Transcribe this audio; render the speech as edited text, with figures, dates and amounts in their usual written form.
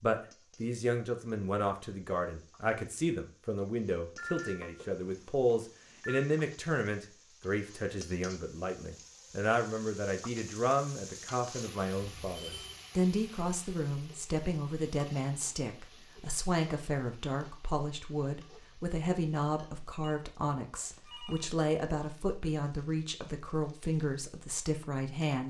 But these young gentlemen went off to the garden. I could see them from the window, tilting at each other with poles. In a mimic tournament, grief touches the young but lightly. And I remember that I beat a drum at the coffin of my own father. Dundee crossed the room, stepping over the dead man's stick, a swank affair of dark, polished wood, with a heavy knob of carved onyx, which lay about a foot beyond the reach of the curled fingers of the stiff right hand.